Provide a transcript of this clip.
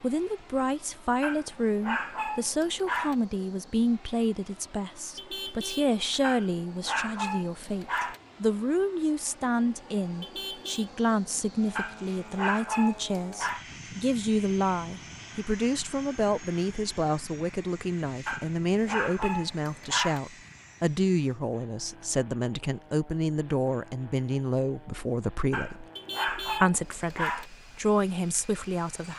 Within the bright, firelit room, the social comedy was being played at its best. But here surely was tragedy or fate. The room you stand in, she glanced significantly at the light in the chairs, gives you the lie. He produced from a belt beneath his blouse a wicked-looking knife, and the manager opened his mouth to shout. "Adieu, your holiness," said the mendicant, opening the door and bending low before the prelate. Answered Frederick, drawing him swiftly out of the